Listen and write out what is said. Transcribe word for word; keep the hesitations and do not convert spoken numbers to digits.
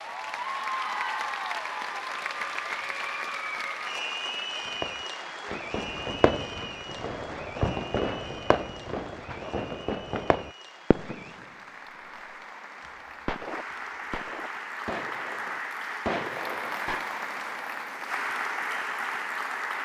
(no speech)